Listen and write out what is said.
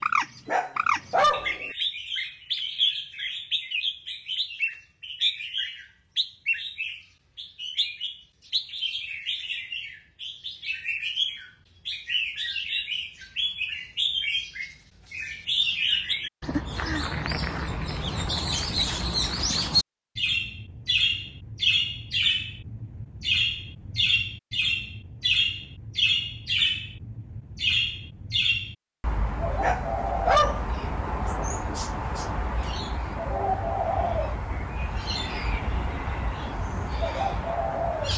(no speech)